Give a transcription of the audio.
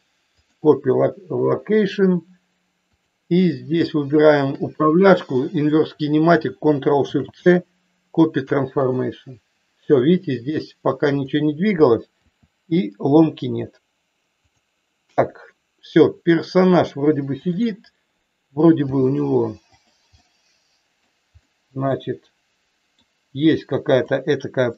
Copy Location. И здесь выбираем управляшку Inverse Kinematic Ctrl-Shift-C Copy Transformation. Все, видите, здесь пока ничего не двигалось и ломки нет. Так, все, персонаж вроде бы сидит, вроде бы у него, значит, есть какая-то этакая